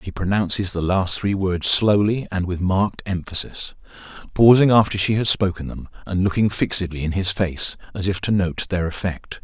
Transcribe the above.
He pronounces the last 3 words slowly and with marked emphasis, pausing after she has spoken them and looking fixedly in his face as if to note their effect.